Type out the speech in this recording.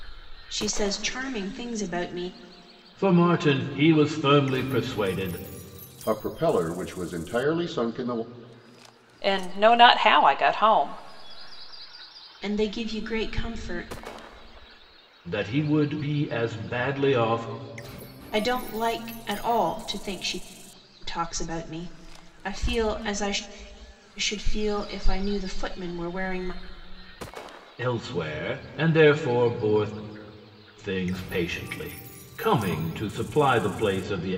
She says charming things about me. For Martin, he was firmly persuaded. A propeller which was entirely sunk in the... And know not how I got home. And they give you great comfort. That he would be as badly off. I don't like at all to think she talks about me. I feel as I should feel if I knew the footmen were wearing my... elsewhere, and therefore bore things patiently, coming to supply the place of the